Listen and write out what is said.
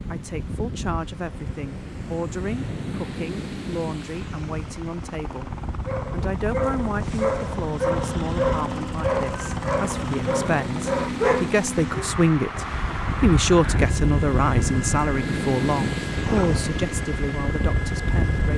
I take full charge of everything, ordering, cooking, laundry and waiting on table. And I don't mind wiping up the floors in a small apartment like this. As for the expense, he guessed they could swing it. He was sure to get another rise in salary before long, paused suggestively while the doctor's pen